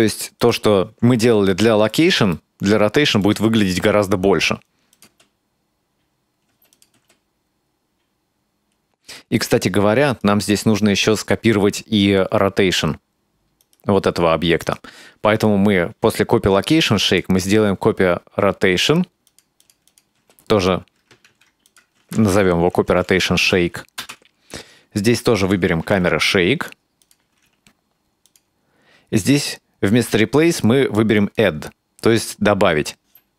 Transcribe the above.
То есть то, что мы делали для location, для rotation будет выглядеть гораздо больше. И, кстати говоря, нам здесь нужно еще скопировать и rotation вот этого объекта. Поэтому мы после copy location shake мы сделаем copy rotation. Тоже назовем его copy rotation shake. Здесь тоже выберем камера shake. Здесь вместо replace мы выберем add, то есть добавить.